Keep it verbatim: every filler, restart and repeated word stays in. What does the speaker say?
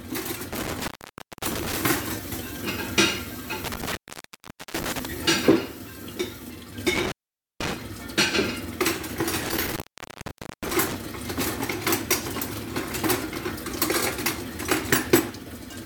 (no speech)